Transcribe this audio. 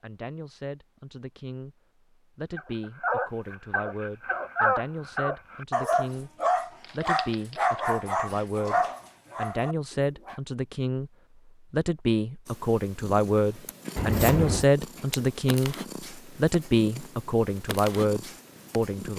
And Daniel said unto the king, Let it be according to thy word. And Daniel said unto the king, Let it be according to thy word. And Daniel said unto the king, Let it be according to thy word. And Daniel said unto the king, Let it be according to thy word, according to